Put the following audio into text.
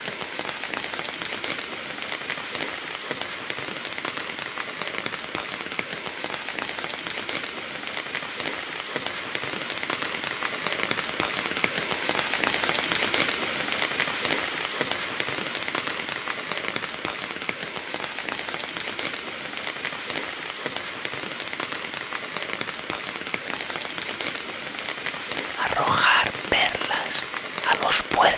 Arrojar perlas a los puertos.